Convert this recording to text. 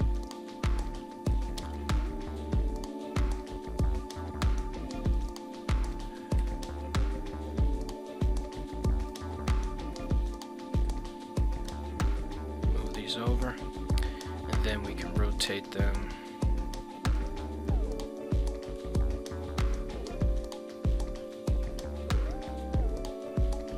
Move these over, and then we can rotate them.